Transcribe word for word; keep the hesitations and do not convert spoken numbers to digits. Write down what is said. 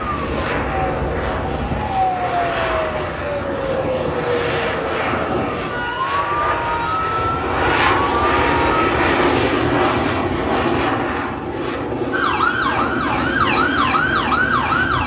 (no speech)